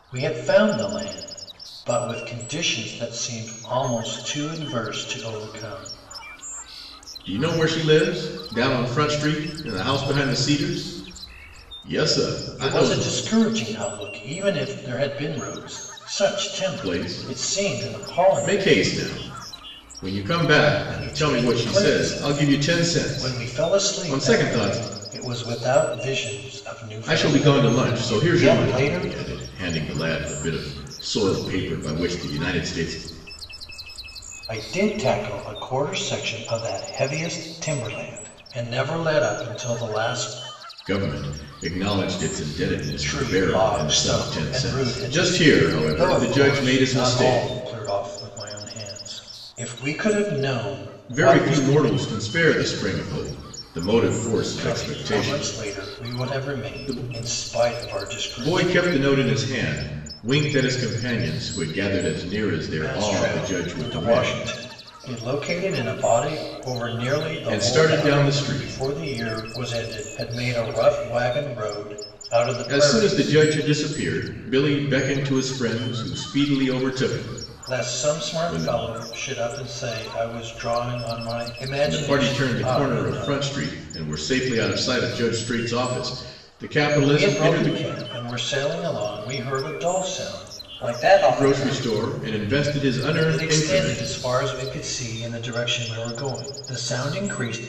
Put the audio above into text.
We had found the land, but with conditions that seemed almost too adverse to overcome. You know where she lives? Down on Front Street, in the house behind the cedars? Yes, sir. It was a discouraging outlook, even if there had been roads. Such templates, it seemed an appalling. Make haste now. When you come back and tell me what she says, I'll give you 10 cents. When we fell asleep, on second thought, it was without visions of new. I shall be going to lunch, so here's your money, he added, handing the lad a bit of soiled paper by which the United States. I did tackle a quarter section of that heaviest timberland, and never let up until the last. Government acknowledged its indebtedness to the bearer and the sum of 10 cents. Just here, however, the judge made his mistake. Cleared off with my own hands. If we could have known. Very few mortals can spare the spring of hope, the motive force of expectation. Months later, we would have remained, in spite of our disgrace. The boy kept the note in his hand, winked at his companions, who had gathered as near as their awe of the judge would demand. He located in a body over nearly the and started down the street. Before the year was ended, had made a rough wagon road out of the prairie. As soon as the judge had disappeared, Billy beckoned to his friends, who speedily overtook him. Lest some smart fellow should up and say I was drawing on my imagination. The party turned the corner of Front Street and were safely out of sight of Judge Straight's office. The capitalist entered the camp and were sailing along. We heard a dull sound. Like that off the grocery store, and invested his unearned income. It extended as far as we could see in the direction we were going. The sound increased